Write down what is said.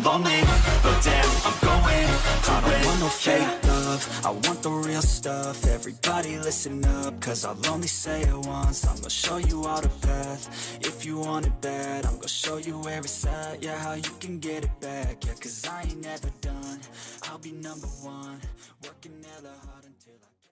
lonely, but damn, I'm going to I don't want no fake love, I want the real stuff. Everybody listen up, cause I'll only say it once. I'm gonna show you all the path. If you want it bad, I'm gonna show you where it's at. Yeah, how you can get it back. Yeah, cause I ain't never done, I'll be #1, working hella hard until I